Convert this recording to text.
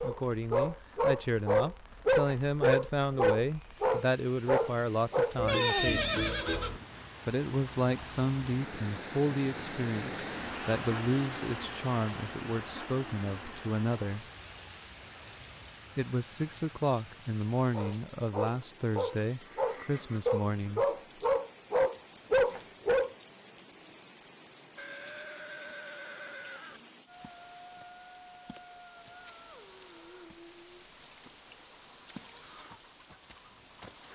Accordingly, I cheered him up, telling him I had found a way, but that it would require lots of time and patience. But it was like some deep and holy experience that would lose its charm if it were spoken of to another. It was 6 o'clock in the morning of last Thursday, Christmas morning.